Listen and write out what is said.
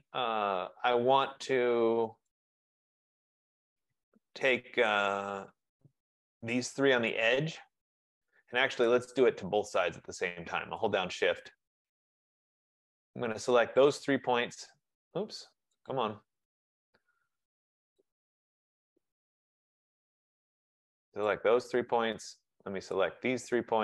I want to take these three on the edge. And actually, let's do it to both sides at the same time. I'll hold down Shift. I'm going to select those 3 points. Oops, come on. Select those 3 points. Let me select these 3 points.